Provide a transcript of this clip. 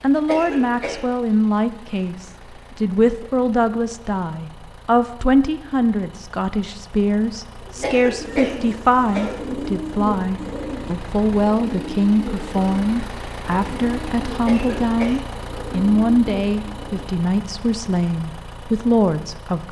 And the Lord Maxwell in like case did with Earl Douglas die. Of 200 Scottish spears, scarce 55 did fly. For full well the king performed, after at Humbledown, in one day 50 knights were slain, with lords of